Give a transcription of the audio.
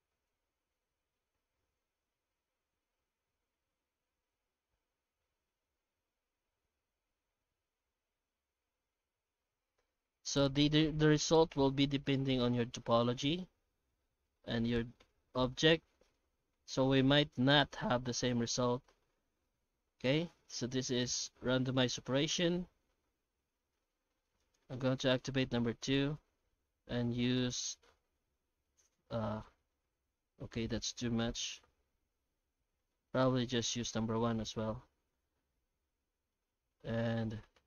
So the result will be depending on your topology and your object. So we might not have the same result. Okay, so this is randomized operation. I'm going to activate number 2 and use okay, that's too much. Probably just use number 1 as well. And